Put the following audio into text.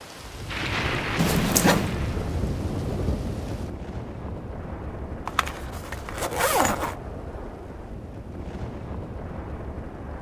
(no speech)